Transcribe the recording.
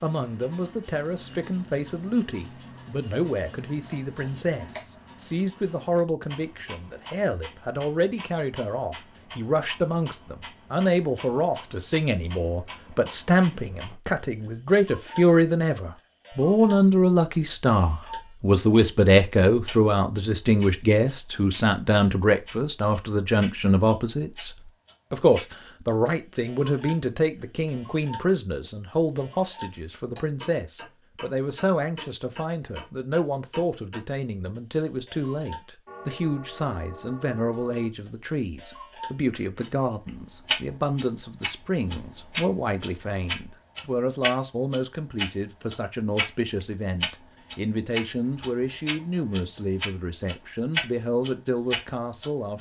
Among them was the terror-stricken face of Looty, but nowhere could he see the princess. Seized with the horrible conviction that Harelip had already carried her off, he rushed amongst them, unable for wrath to sing any more, but stamping and cutting with greater fury than ever. "Born under a lucky star," was the whispered echo throughout the distinguished guests who sat down to breakfast after the junction of opposites. Of course, the right thing would have been to take the king and queen prisoners and hold them hostages for the princess, but they were so anxious to find her that no one thought of detaining them until it was too late. The huge size and venerable age of the trees, the beauty of the gardens, the abundance of the springs, were widely famed, were at last almost completed for such an auspicious event. Invitations were issued numerously for the reception to be held at Dilworth Castle